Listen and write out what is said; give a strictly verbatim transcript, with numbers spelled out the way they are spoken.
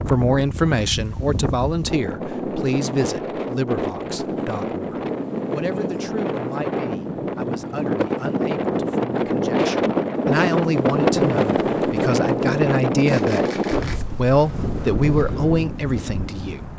For more information or to volunteer, please visit LibriVox dot org. Whatever the true one might be, I was utterly unable to form a conjecture, and I only wanted to know because I'd got an idea that, well, that we were owing everything to you.